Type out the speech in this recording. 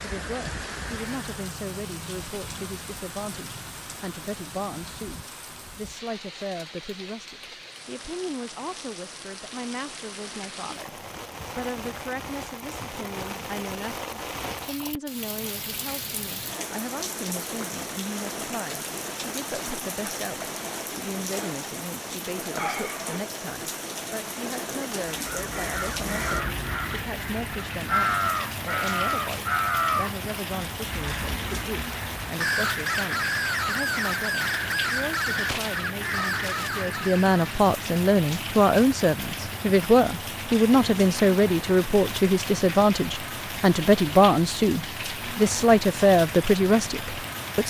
his work. He would not have been so ready to report to his disadvantage, and to Betty Barnes too, this slight affair of the pretty rustic. The opinion was also whispered that my master was my father, but of the correctness of this opinion I know nothing. The means of knowing was withheld from me. I have asked him his business, and he has replied. He did but put the best out, to be in readiness against he baited his hook the next time. But he has been observed both by others and myself to catch more fish than I, or any other body, that has ever gone fishing with him could do, and especially salmon. But as to my brother, he always took a pride in making himself appear to be a man of parts and learning to our own servants. If it were, he would not have been so ready to report to his disadvantage, and to Betty Barnes too, this slight affair of the pretty rustic. But